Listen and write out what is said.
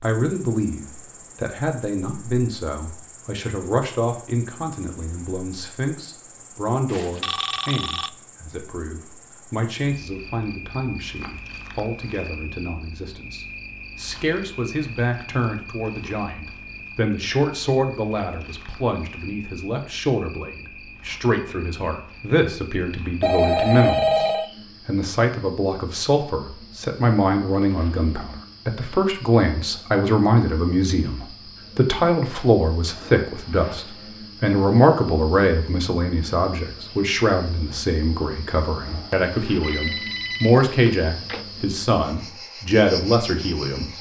I really believe that had they not been so, I should have rushed off incontinently and blown Sphinx, Rondor, and, as it proved, my chances of finding the time machine altogether into non-existence. Scarce was his back turned toward the giant than the short sword of the latter was plunged beneath his left shoulder blade, straight through his heart. This appeared to be devoted to minerals, and the sight of a block of sulfur set my mind running on gunpowder. At the first glance, I was reminded of a museum. The tiled floor was thick with dust, and a remarkable array of miscellaneous objects was shrouded in the same gray covering. At Ectohelium, Morris Kajak, his son, Jed of Lesser Helium,